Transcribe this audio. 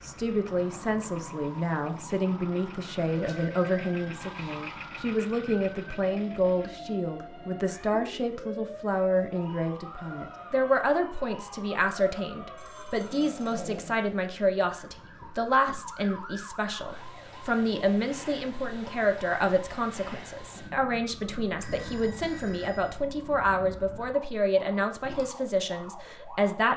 Stupidly, senselessly, now, sitting beneath the shade of an overhanging sycamore, she was looking at the plain gold shield with the star-shaped little flower engraved upon it. There were other points to be ascertained, but these most excited my curiosity. The last and especial, from the immensely important character of its consequences. Arranged between us that he would send for me about 24 hours before the period announced by his physicians as that